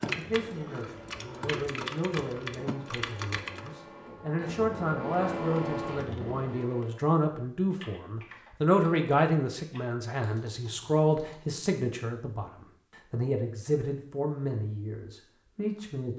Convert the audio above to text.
It's basically nursing, where there is no delay in getting these papers in their hands, and in a short time the last will and testament of the wine dealer was drawn up in due form, the notary guiding the sick man's hand as he scrawled his signature at the bottom. Then he had exhibited for many years. Reach me,